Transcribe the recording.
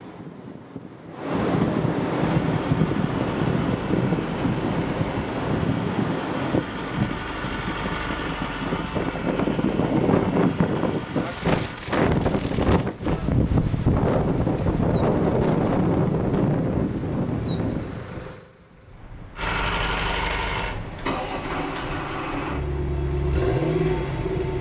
(no speech)